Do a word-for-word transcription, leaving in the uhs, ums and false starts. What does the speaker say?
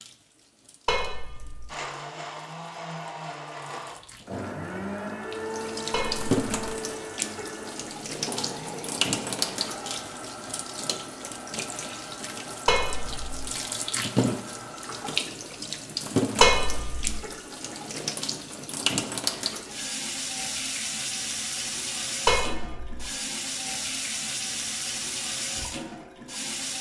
(no speech)